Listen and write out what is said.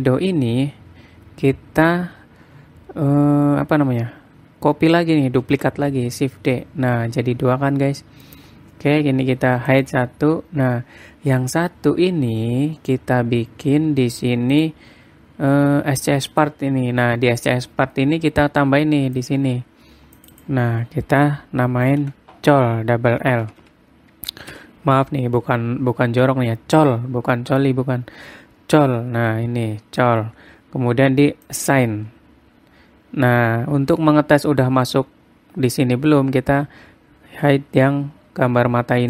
Video ini kita copy lagi nih, duplikat lagi, shift D. Nah, jadi 2 kan guys. Oke, gini kita hide 1. Nah, yang satu ini kita bikin di sini SCS part ini. Nah, di SCS part ini kita tambahin nih di sini. Nah, kita namain col double L. Maaf nih, bukan jorok nih ya, col, bukan coli, bukan col. Nah, ini col. Kemudian di assign. Nah, untuk mengetes udah masuk di sini belum, kita hide yang gambar mata ini.